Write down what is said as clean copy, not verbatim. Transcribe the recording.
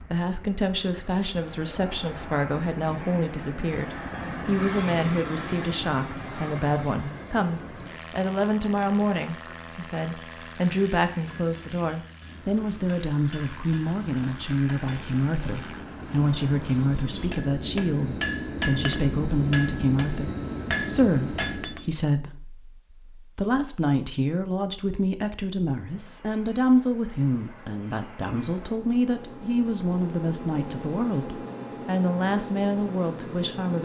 The half-contemptuous fashion of his reception of Spargo had now wholly disappeared. He was a man who had received a shock, and a bad one. "Come, at 11 tomorrow morning," he said, and drew back and closed the door. Then was there a damsel of Queen Morgan in a chamber by King Arthur, and when she heard King Arthur speak of that shield, then she spake openly unto King Arthur. "Sir," he said, "the last night here lodged with me Ector de Maris, and a damsel with him, and that damsel told me that he was one of the best knights of the world. I am the last man in the world to wish harm of